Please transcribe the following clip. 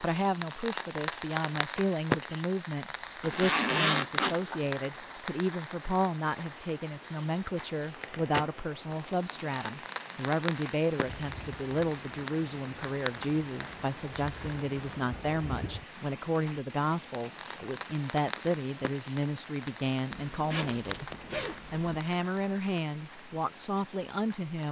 but I have no proof for this beyond my feeling that the movement with which the name is associated could even for Paul not have taken its nomenclature without a personal substratum. The Reverend debater attempts to belittle the Jerusalem career of Jesus by suggesting that he was not there much, when according to the Gospels, it was in that city that his ministry began and culminated. And with a hammer in her hand, walked softly unto him